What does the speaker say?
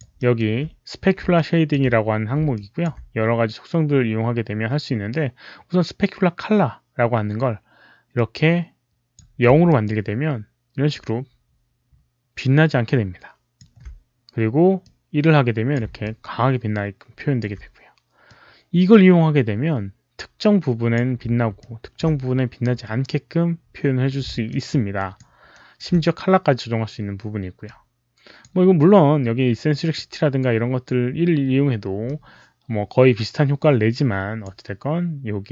여기 스페큘라 쉐이딩이라고 하는 항목이고요. 여러가지 속성들을 이용하게 되면 할 수 있는데, 우선 스페큘라 컬러라고 하는 걸 이렇게 0으로 만들게 되면 이런 식으로 빛나지 않게 됩니다. 그리고 1을 하게 되면 이렇게 강하게 빛나게끔 표현되게 되고요. 이걸 이용하게 되면 특정 부분엔 빛나고 특정 부분엔 빛나지 않게끔 표현을 해줄 수 있습니다. 심지어 컬러까지 조정할 수 있는 부분이 있고요. 뭐 이건 물론 여기 센츄렉시티라든가 이런 것들을 이용해도 뭐 거의 비슷한 효과를 내지만 어찌됐건 여기